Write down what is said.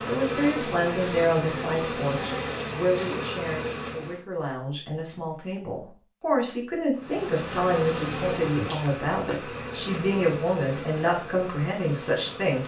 It was very pleasant there on the side porch where with chairs, a wicker lounge, and a small table. Of course, he couldn't think of telling Mrs. Pontellier all about it, she being a woman and not comprehending such things.